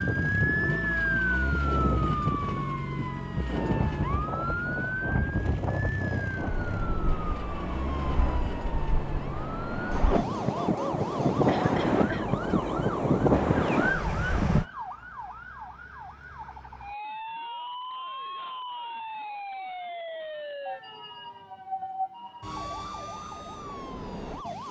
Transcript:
(no speech)